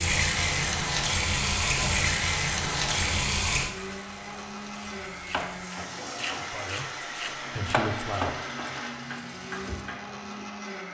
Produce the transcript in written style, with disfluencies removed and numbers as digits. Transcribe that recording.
And she looks loud.